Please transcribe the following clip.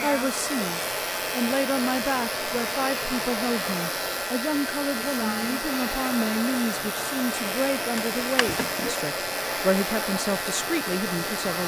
I was seized and laid on my back where 5 people held me, a young colored woman leaping upon my knees which seemed to break under the weight. Where he kept himself discreetly hidden for several